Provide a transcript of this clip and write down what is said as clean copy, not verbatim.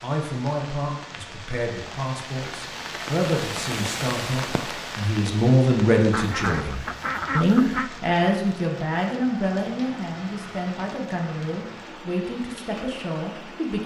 I, for my part, was prepared with passports. Herbert had seen starting, and he is more than ready to join. As with your bag and umbrella in your hand, you stand by the gunwale, waiting to step ashore, you begin